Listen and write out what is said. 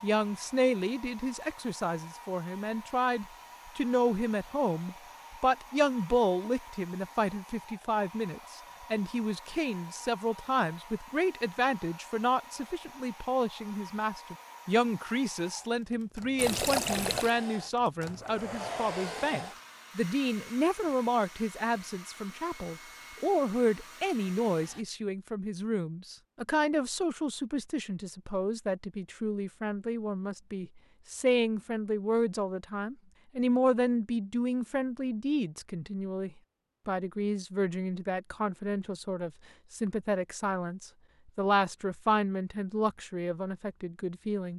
Young Snaily did his exercises for him and tried to know him at home, but young Bull licked him in a fight of 55 minutes, and he was caned several times with great advantage for not sufficiently polishing his master. Young Croesus lent him 23 brand new sovereigns out of his father's bank. The dean never remarked his absence from chapel, or heard any noise issuing from his rooms. A kind of social superstition to suppose that to be truly friendly one must be saying friendly words all the time, any more than be doing friendly deeds continually, by degrees verging into that confidential sort of sympathetic silence, the last refinement and luxury of unaffected good feeling.